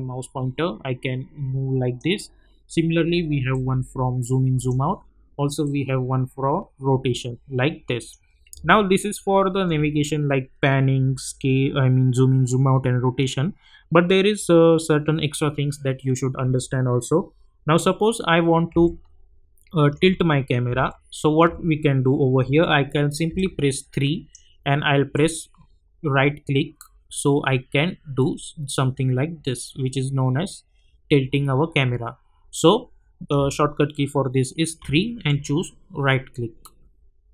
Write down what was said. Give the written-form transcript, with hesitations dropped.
mouse pointer I can move like this. Similarly, we have one from zoom in, zoom out. Also we have one for rotation like this. Now this is for the navigation like panning, scale, zoom in, zoom out and rotation. But there is certain extra things that you should understand also. Now suppose I want to tilt my camera. So what we can do over here, I can simply press 3 and I'll press right click. So I can do something like this, which is known as tilting our camera. So the shortcut key for this is 3 and choose right click.